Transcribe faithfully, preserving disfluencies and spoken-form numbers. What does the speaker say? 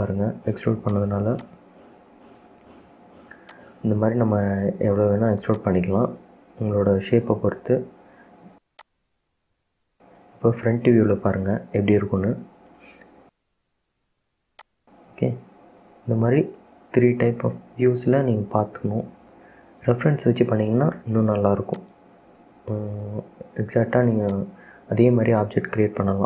பாருங்கள் எக்ஸ்ட்ரூட் பண்ணதுனால இந்த மாதிரி நம்ம எவ்வளோ வேணால் எக்ஸ்ட்ரூட் பண்ணிக்கலாம் உங்களோட ஷேப்பை பொறுத்து. இப்போ ஃப்ரண்ட் வியூவில் பாருங்கள் எப்படி இருக்குன்னு. ஓகே, இந்த மாதிரி த்ரீ டைப் ஆஃப் வியூஸில் நீங்கள் பார்த்துக்கணும். ரெஃபரன்ஸ் வச்சு பண்ணிங்கன்னா இன்னும் நல்லாயிருக்கும். எக்ஸாக்டாக நீங்கள் அதே மாதிரி ஆப்ஜெக்ட் க்ரியேட் பண்ணலாம்.